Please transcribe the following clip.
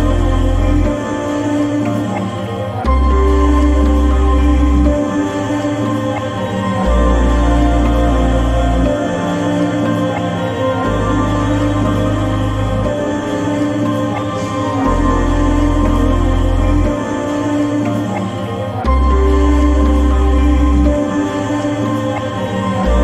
(no speech)